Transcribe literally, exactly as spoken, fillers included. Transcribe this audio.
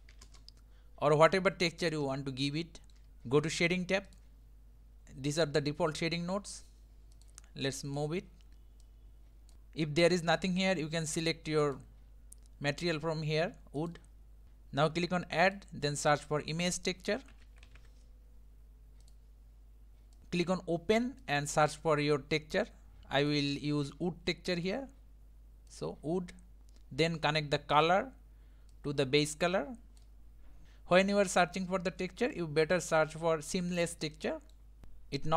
or whatever texture you want to give it. Go to shading tab. These are the default shading nodes. Let's move it. If there is nothing here, you can select your material from here, wood. Now click on add, then search for image texture. Click on open and search for your texture. I will use wood texture here. So wood, then connect the color to the base color. When you are searching for the texture, you better search for seamless texture. It not